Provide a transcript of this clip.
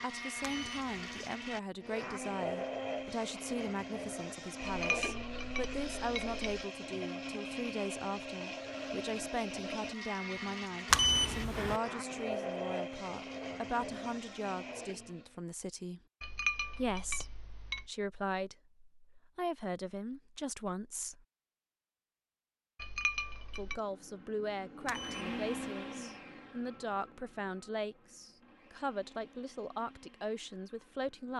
At the same time, the Emperor had a great desire that I should see the magnificence of his palace, but this I was not able to do till 3 days after, which I spent in cutting down with my knife some of the largest trees in the royal park, about 100 yards distant from the city. "Yes," she replied. "I have heard of him, just once." Full gulfs of blue air cracked in the glaciers, and the dark, profound lakes, covered like little Arctic oceans with floating